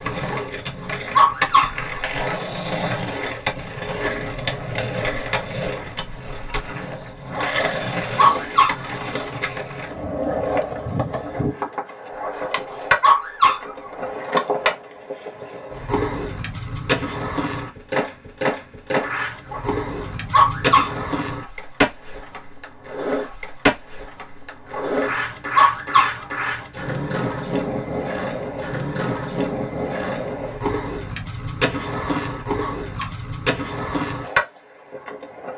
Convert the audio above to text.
(no speech)